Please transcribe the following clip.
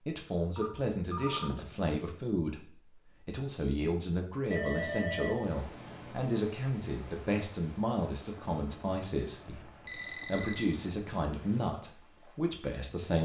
It forms a pleasant addition to flavour food. It also yields an agreeable essential oil and is accounted the best and mildest of common spices, and produces a kind of nut which bears the same